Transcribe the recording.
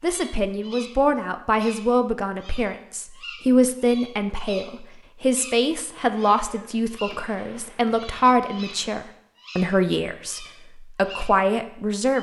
This opinion was borne out by his woebegone appearance. He was thin and pale. His face had lost its youthful curves and looked hard and mature. In her years, a quiet, reserved